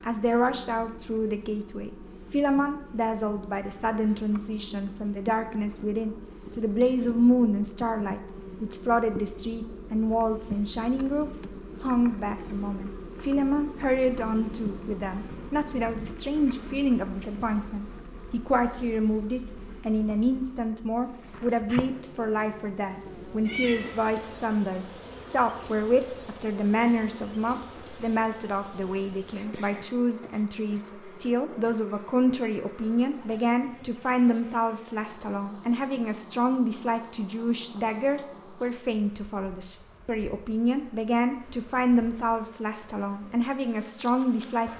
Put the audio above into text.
as they rushed out through the gateway. Philammon, dazzled by the sudden transition from the darkness within to the blaze of moon and starlight which flooded the street and walls and shining roofs, hung back a moment. Philammon hurried on too with them, not without a strange feeling of disappointment. He quietly removed it, and in an instant more would have leaped for life or death, when Cyril's voice thundered, "Stop!" wherewith, after the manners of mobs, they melted off the way they came, by twos and threes, till those of a contrary opinion began to find themselves left alone, and having a strong dislike to Jewish daggers, were fain to follow the